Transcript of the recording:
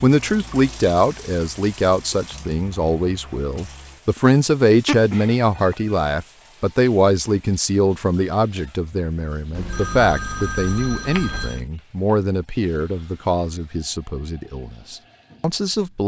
When the truth leaked out, as leak out such things always will, the friends of H had many a hearty laugh, but they wisely concealed from the object of their merriment the fact that they knew anything more than appeared of the cause of his supposed illness. Ounces of